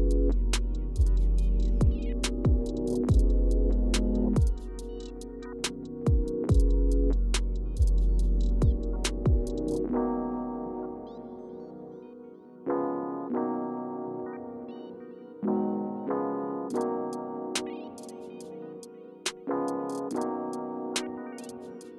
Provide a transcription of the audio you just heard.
(no speech)